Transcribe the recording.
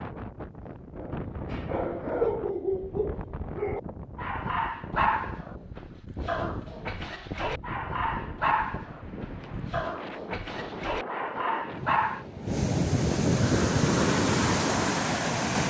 (no speech)